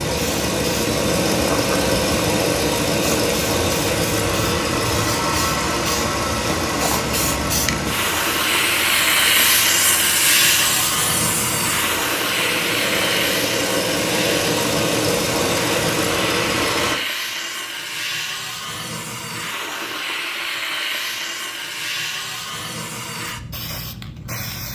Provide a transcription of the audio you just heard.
(no speech)